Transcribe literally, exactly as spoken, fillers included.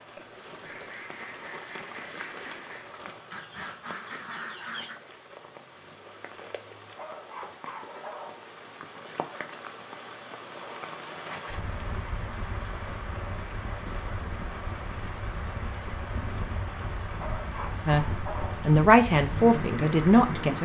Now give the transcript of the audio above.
Her, and the right-hand forefinger did not get